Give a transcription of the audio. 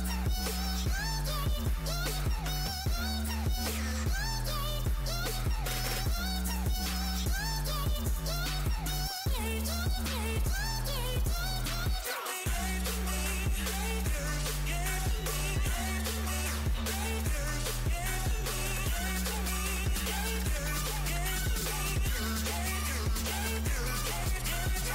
(no speech)